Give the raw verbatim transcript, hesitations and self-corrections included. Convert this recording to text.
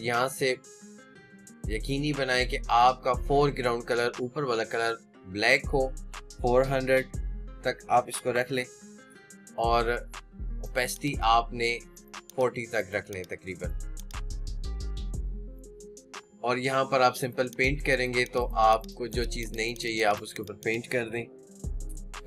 यहाँ से यकीनी बनाएं कि आपका फोरग्राउंड कलर, ऊपर वाला कलर ब्लैक हो। चार सौ तक आप इसको रख लें और ओपेसिटी आपने चालीस तक रख लें तकरीबन। और यहाँ पर आप सिंपल पेंट करेंगे तो आपको जो चीज़ नहीं चाहिए आप उसके ऊपर पेंट कर दें।